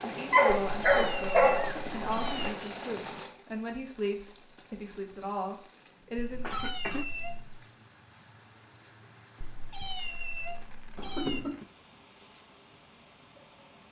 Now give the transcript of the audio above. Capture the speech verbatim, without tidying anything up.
I eat little and sleep little, and all he eats is food. And when he sleeps, if he sleeps at all, it is in he-